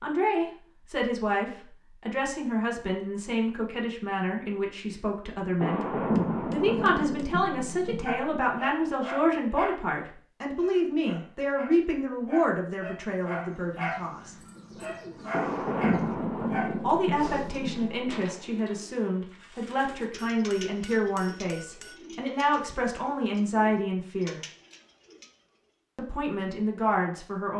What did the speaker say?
"André," said his wife, addressing her husband in the same coquettish manner in which she spoke to other men, "the Vicomte has been telling us such a tale about Mademoiselle Georges and Bonaparte. And believe me, they are reaping the reward of their betrayal of the Bourbon cause." All the affectation of interest she had assumed had left her kindly and tear-worn face, and it now expressed only anxiety and fear. Appointment in the Guards for her